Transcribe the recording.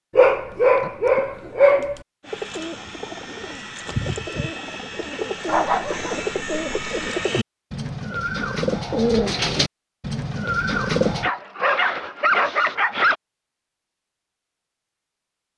(no speech)